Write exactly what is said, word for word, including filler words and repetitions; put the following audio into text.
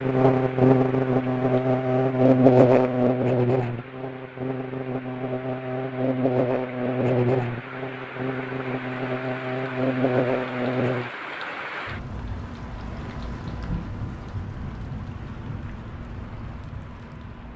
(no speech)